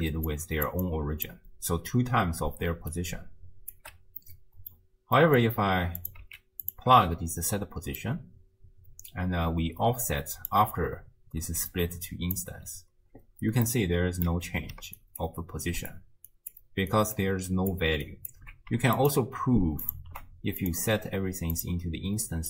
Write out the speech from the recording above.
with their own origin. So 2 times of their position. However, if I plug this set position and we offset after this split to instance, you can see there is no change of the position because there is no value. You can also prove if you set everything into the instance